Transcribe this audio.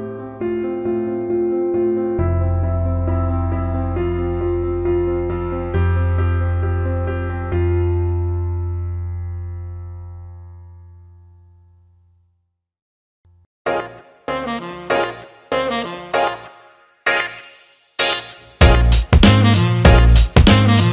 (no speech)